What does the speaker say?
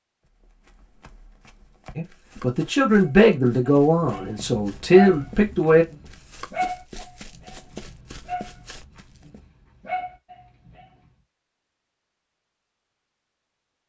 But the children begged them to go on, and so Tim picked away.